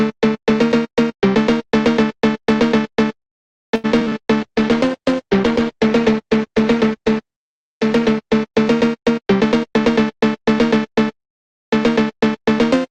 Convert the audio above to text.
(no speech)